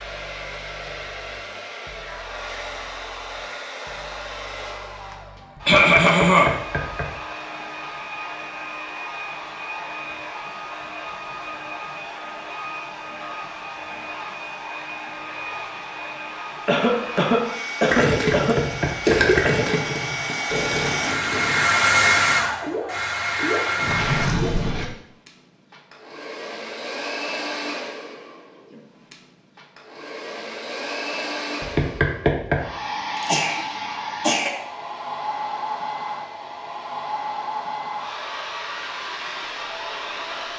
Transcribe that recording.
(no speech)